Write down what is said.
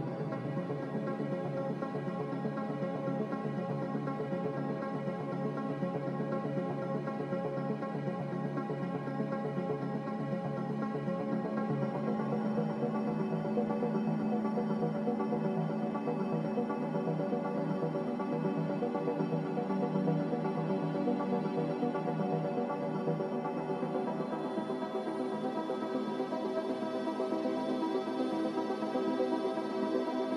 (no speech)